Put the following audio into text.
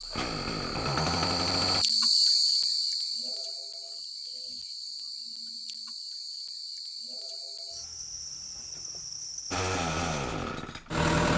(no speech)